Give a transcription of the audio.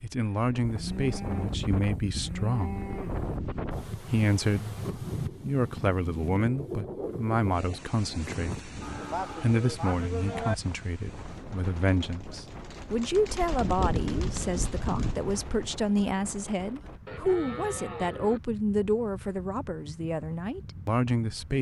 It's enlarging the space in which you may be strong. He answered, "You're a clever little woman, but my motto's concentrate." And this morning he concentrated with a vengeance. "Would you tell a body," says the cock that was perched on the ass's head, "who was it that opened the door for the robbers the other night?" Enlarging the space